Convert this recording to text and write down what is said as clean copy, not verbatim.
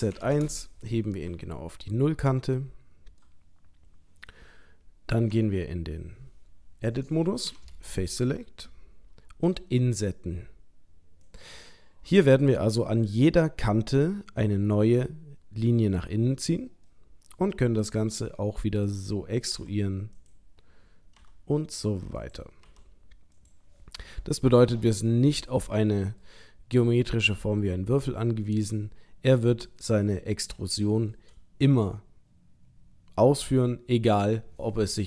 Z1 heben wir ihn genau auf die Nullkante. Dann gehen wir in den Edit-Modus, Face Select und Insetten. Hier werden wir also an jeder Kante eine neue Linie nach innen ziehen und können das Ganze auch wieder so extruieren und so weiter. Das bedeutet, wir sind nicht auf eine geometrische Form wie ein Würfel angewiesen. Er wird seine Extrusion immer ausführen, egal ob es sich